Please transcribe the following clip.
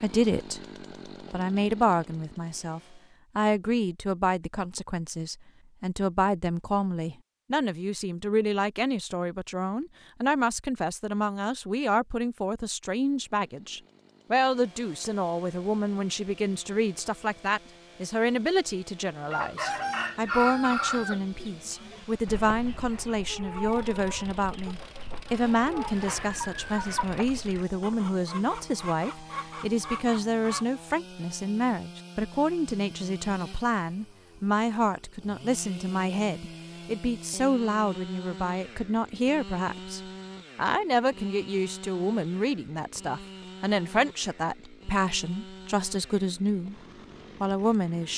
I did it, but I made a bargain with myself. I agreed to abide the consequences, and to abide them calmly. None of you seem to really like any story but your own, and I must confess that among us we are putting forth a strange baggage. Well, the deuce and all with a woman when she begins to read stuff like that is her inability to generalize. I bore my children in peace, with the divine consolation of your devotion about me. If a man can discuss such matters more easily with a woman who is not his wife, it is because there is no frankness in marriage. But according to nature's eternal plan, my heart could not listen to my head. It beat so loud when you were by it could not hear, perhaps. I never can get used to a woman reading that stuff, and in French at that. Passion, just as good as new, while a woman is